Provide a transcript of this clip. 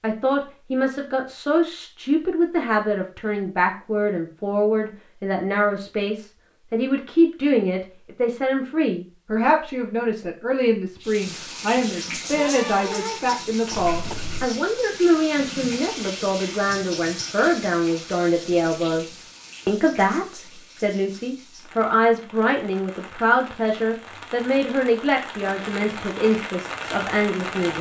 I thought he must have got so stupid with the habit of turning backward and forward in that narrow space that he would keep doing it if they set him free. Perhaps you have noticed that early in the spring I am as thin as I was fat in the fall. I wonder if Marie Antoinette looked all the grander when her gown was darned at the elbows. Think of that, said Lucy, her eyes brightening with a proud pleasure that made her neglect the argumentative interests of Anglicanism.